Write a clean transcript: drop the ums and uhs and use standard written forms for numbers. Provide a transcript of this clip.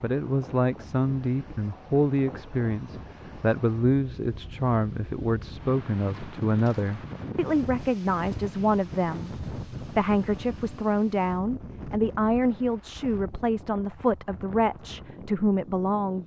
but it was like some deep and holy experience that would lose its charm if it were spoken of to another. Completely recognized as one of them. The handkerchief was thrown down, and the iron-heeled shoe replaced on the foot of the wretch to whom it belonged.